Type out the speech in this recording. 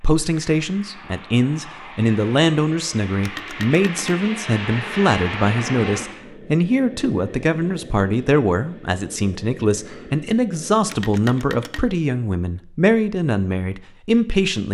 Posting stations, at inns, and in the landowner's snuggery, maidservants had been flattered by his notice, and here too at the governor's party there were, as it seemed to Nicholas, an inexhaustible number of pretty young women, married and unmarried, impatiently